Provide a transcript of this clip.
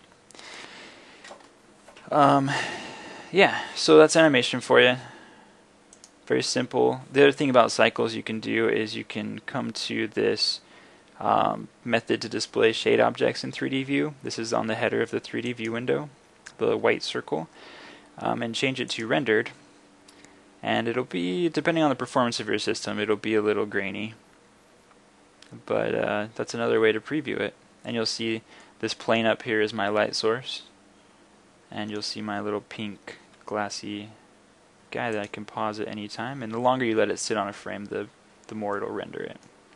Yeah, so that's animation for you. Very simple. The other thing about cycles you can do is you can come to this method to display shade objects in 3D view. This is on the header of the 3D view window, the white circle, and change it to rendered. And it'll be, depending on the performance of your system, it'll be a little grainy. But that's another way to preview it. And you'll see this plane up here is my light source. And you'll see my little pink glassy guy that I can pause at any time. And the longer you let it sit on a frame, the more it'll render it.